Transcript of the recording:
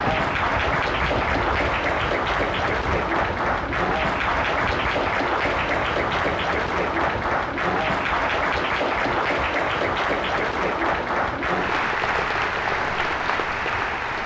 (no speech)